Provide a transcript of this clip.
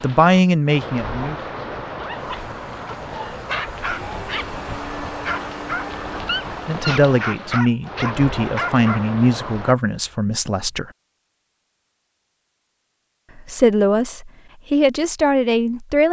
The buying and making of new... meant to delegate to me the duty of finding a musical governess for Miss Lester, said Louis. He had just started a thrilling